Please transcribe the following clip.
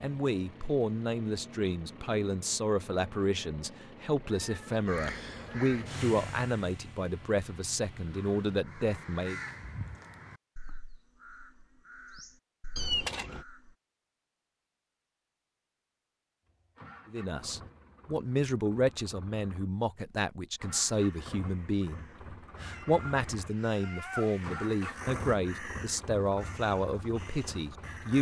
And we, poor nameless dreams, pale and sorrowful apparitions, helpless ephemera, we who are animated by the breath of a second in order that death may... within us. What miserable wretches are men who mock at that which can save a human being? What matters the name, the form, the belief, the grave, the sterile flower of your pity? You